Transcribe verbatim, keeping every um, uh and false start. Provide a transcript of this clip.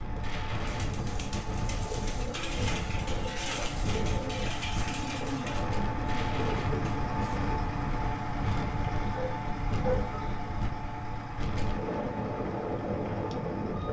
(no speech)